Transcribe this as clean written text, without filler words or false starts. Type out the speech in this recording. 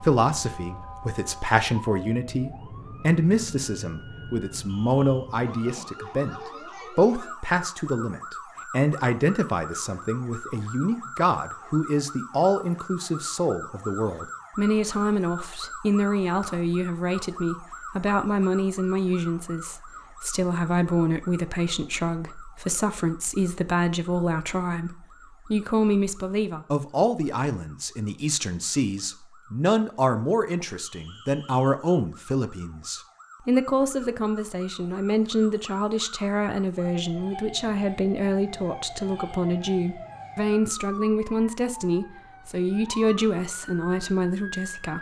Philosophy, with its passion for unity, and mysticism, with its mono-ideistic bent, both pass to the limit and identify the something with a unique God who is the all-inclusive soul of the world. Many a time and oft, in the Rialto you have rated me about my monies and my usances. Still have I borne it with a patient shrug, for sufferance is the badge of all our tribe. You call me misbeliever. Of all the islands in the eastern seas, none are more interesting than our own Philippines. In the course of the conversation, I mentioned the childish terror and aversion with which I had been early taught to look upon a Jew. Vain struggling with one's destiny, so you to your Jewess and I to my little Jessica.